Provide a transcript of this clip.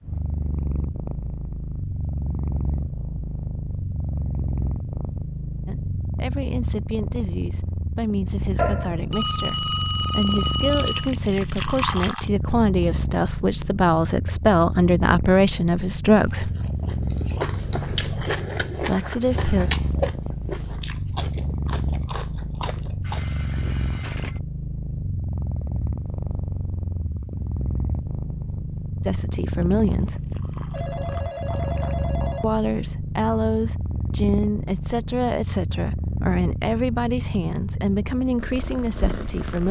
every incipient disease by means of his cathartic mixture, and his skill is considered proportionate to the quantity of stuff which the bowels expel under the operation of his drugs. Laxative pills. Necessity for millions. Waters, aloes, gin, etc., etc., are in everybody's hands and become an increasing necessity for millions.